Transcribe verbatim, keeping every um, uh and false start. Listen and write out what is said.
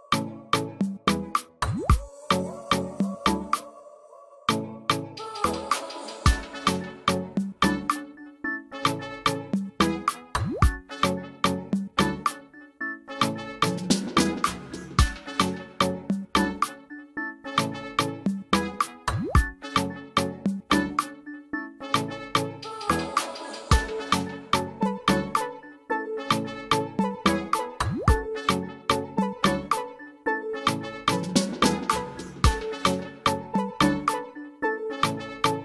(no speech)